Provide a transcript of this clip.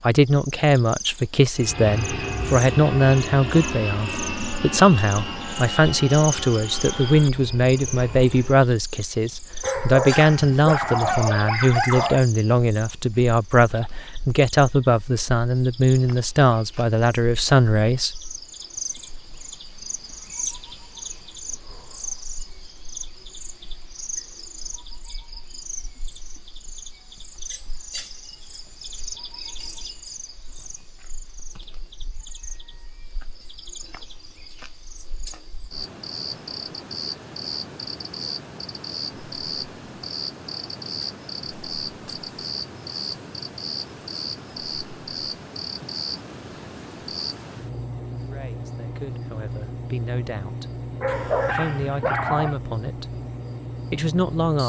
I did not care much for kisses then, for I had not learned how good they are, but somehow I fancied afterwards that the wind was made of my baby brother's kisses, and I began to love the little man who had lived only long enough to be our brother and get up above the sun and the moon and the stars by the ladder of sun rays. However, be no doubt. If only I could climb upon it. It was not long